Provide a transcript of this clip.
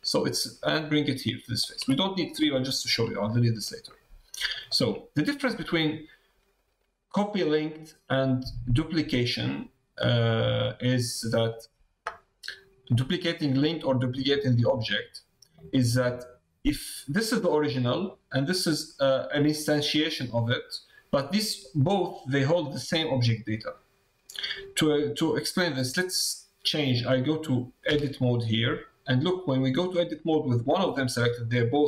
So and bring it here to this face. We don't need 3, just to show you. I'll delete this later. So the difference between copy linked and duplication is that duplicating linked or duplicating the object is that if this is the original and this is an instantiation of it, but these both, they hold the same object data. To explain this, let's change. I go to edit mode here, and look, when we go to edit mode with one of them selected, they're both